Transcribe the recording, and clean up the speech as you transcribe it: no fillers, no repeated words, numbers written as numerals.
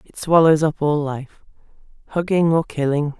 It swallows up all life, hugging or killing,